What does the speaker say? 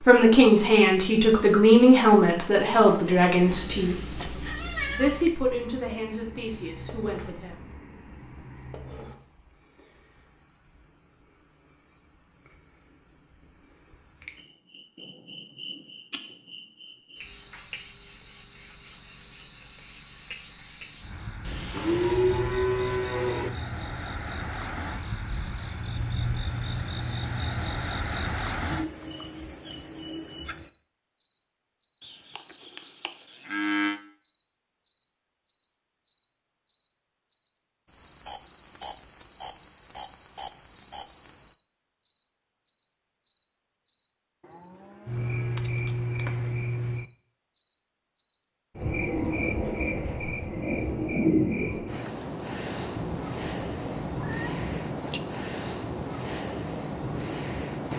From the king's hand he took the gleaming helmet that held the dragon's teeth. This he put into the hands of Theseus, who went with him.